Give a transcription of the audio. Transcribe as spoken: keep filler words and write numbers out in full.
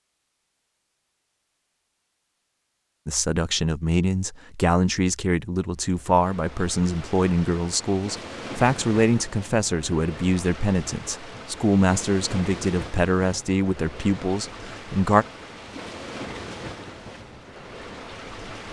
The seduction of maidens, gallantries carried a little too far by persons employed in girls' schools, facts relating to confessors who had abused their penitents, schoolmasters convicted of pederasty with their pupils, and guard